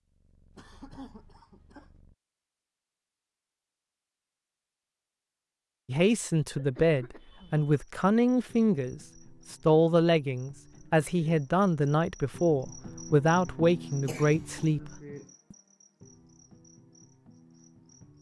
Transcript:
He hastened to the bed, and with cunning fingers stole the leggings, as he had done the night before, without waking the great sleeper.